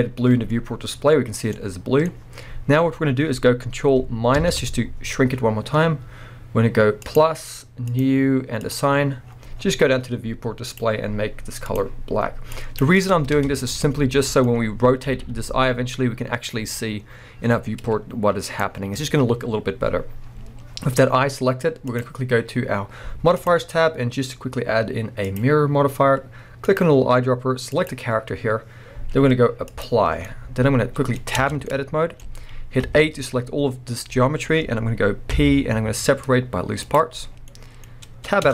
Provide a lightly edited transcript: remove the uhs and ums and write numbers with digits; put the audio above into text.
blue in the viewport display. We can see it as blue. Now what we're going to do is go Control minus just to shrink it one more time. We're going to go plus, new, and assign. Just go down to the viewport display and make this color black. The reason I'm doing this is simply just so when we rotate this eye eventually, we can actually see in our viewport what is happening. It's just going to look a little bit better. With that eye selected, we're going to quickly go to our modifiers tab and just quickly add in a mirror modifier. Click on the little eyedropper, select a character here. Then we're going to go apply. Then I'm going to quickly tab into edit mode. Hit A to select all of this geometry, and I'm going to go P and I'm going to separate by loose parts. Tab out